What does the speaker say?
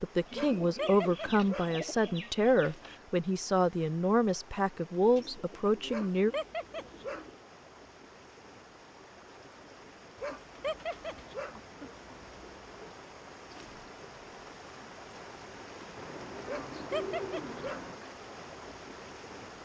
But the King was overcome by a sudden terror when he saw the enormous pack of wolves approaching near.